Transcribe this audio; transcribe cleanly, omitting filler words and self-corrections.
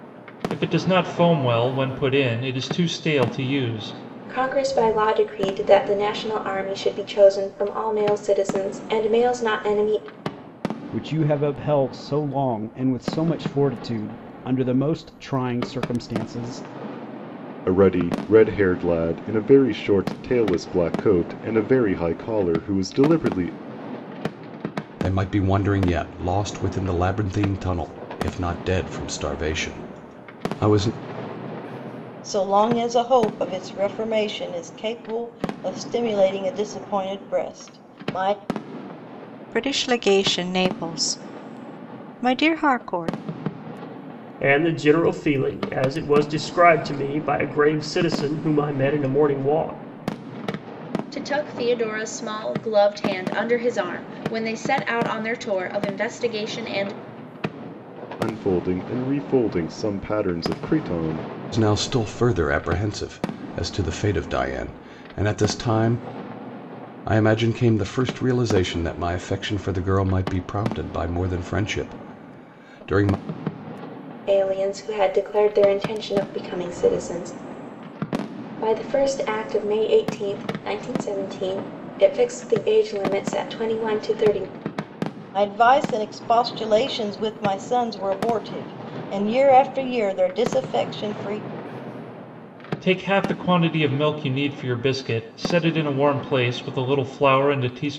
If it does not foam well when put in, it is too stale to use. Congress by law decreed that the national army should be chosen from all male citizens, and males not enemy, which you have upheld so long and with so much fortitude under the most trying circumstances. A ruddy, red-haired lad in a very short, tailless black coat and a very high collar who was deliberately... They might be wandering yet, lost within the labyrinthine tunnel, if not dead from starvation. I was... So long as a hope of its reformation is capable of stimulating a disappointed breast. My... British Legation, Naples. My dear Harcourt. And the general feeling, as it was described to me by a grave citizen whom I met in a morning walk. To tuck Theodora's small, gloved hand under his arm when they set out on their tour of investigation and... unfolding and refolding some patterns of cretonne. Is now still further apprehensive as to the fate of Diane, and at this time, I imagine came the first realization that my affection for the girl might be prompted by more than friendship. During aliens who had declared their intention of becoming citizens. By the first act of May 18, 1917, it fixed the age limits at 21 to 30. My advice and expostulations with my sons were abortive, and year after year their disaffection for... Take half the quantity of milk you need for your biscuit, set it in a warm place with a little flour and a teaspoon